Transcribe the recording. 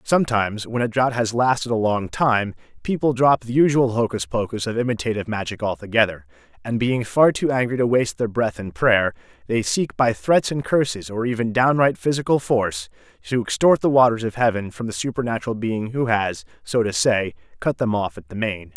Sometimes, when a drought has lasted a long time, people drop the usual hocus-pocus of imitative magic altogether, and being far too angry to waste their breath in prayer, they seek by threats and curses, or even downright physical force, to extort the waters of heaven from the supernatural being who has, so to say, cut them off at the main.